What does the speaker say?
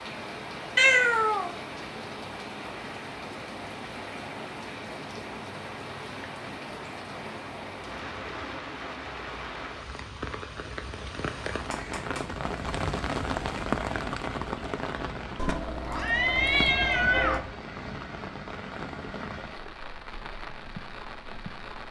(no speech)